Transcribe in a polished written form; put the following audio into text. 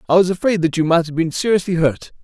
I was afraid that you might have been seriously hurt.